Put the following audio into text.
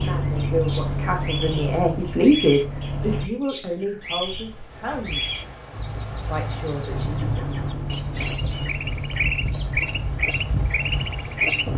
and build what castles in the air he pleases, if you will only hold his hand. Quite sure that you do.